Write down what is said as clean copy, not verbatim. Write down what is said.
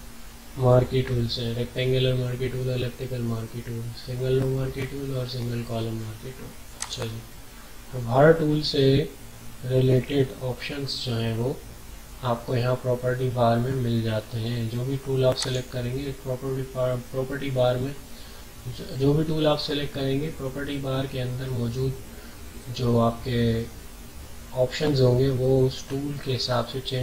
Marquee tools हैं, rectangular marquee tool, elliptical marquee tool, single row marquee tool और single column marquee tool. अच्छा जी, तो हर tool से related options जो हैं वो आपको यहाँ प्रॉपर्टी बार में मिल जाते हैं। जो भी टूल आप सेलेक्ट करेंगे प्रॉपर्टी बार में जो भी टूल आप सेलेक्ट करेंगे प्रॉपर्टी बार के अंदर मौजूद जो आपके ऑप्शंस होंगे वो उस टूल के हिसाब से चेंज